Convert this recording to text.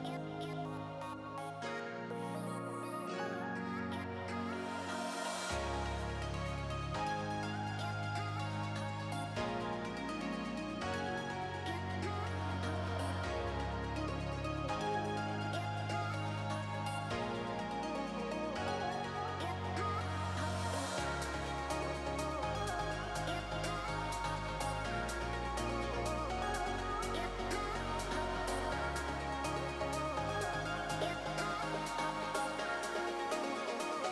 (no speech)